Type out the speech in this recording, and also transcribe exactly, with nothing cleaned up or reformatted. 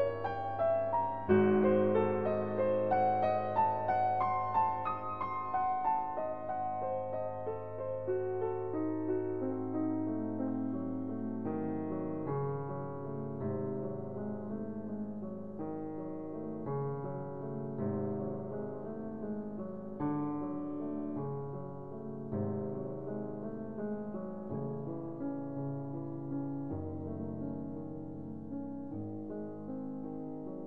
(no speech)